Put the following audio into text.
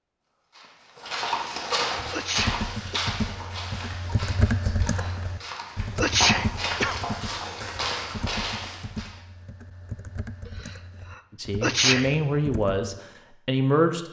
Remained where he was and emerged